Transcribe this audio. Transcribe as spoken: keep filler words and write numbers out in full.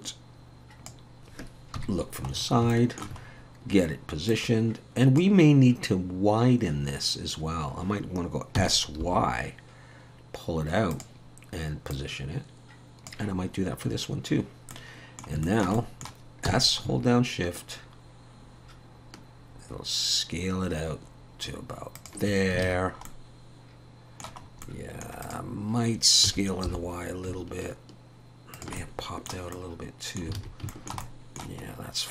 look from the side, get it positioned, and we may need to widen this as well. I might want to go S Y, pull it out and position it, and I might do that for this one too. And now S, hold down Shift, it'll scale it out to about there. Yeah, I might scale in the Y a little bit. May have popped out a little bit too. Yeah, that's